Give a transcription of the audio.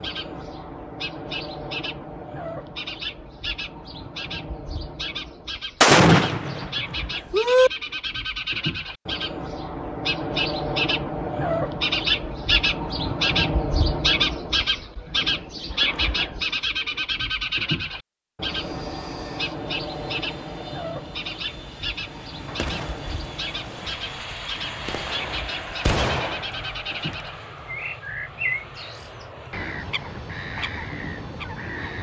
(no speech)